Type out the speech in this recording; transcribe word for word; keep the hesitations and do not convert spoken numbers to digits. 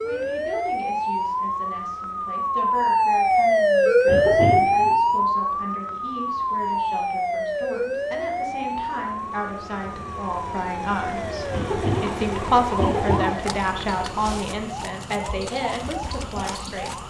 When the building is used as a nesting place, the bird very cunningly builds an entrance close up under the eaves where it is sheltered from storms, and at the same time out of sight of all prying eyes. It seemed possible for them to dash out on the instant, as they did, was to fly straight